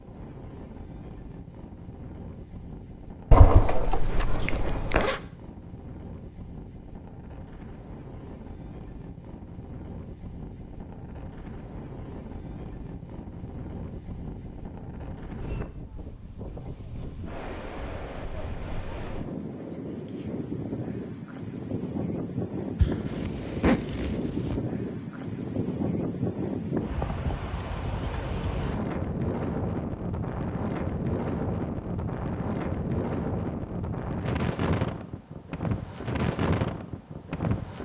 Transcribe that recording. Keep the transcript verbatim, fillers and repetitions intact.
(no speech)